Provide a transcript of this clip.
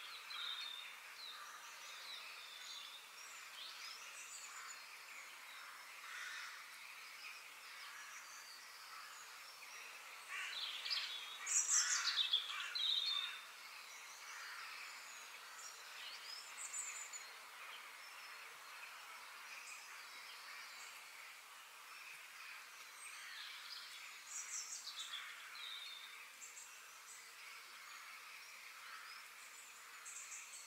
(no speech)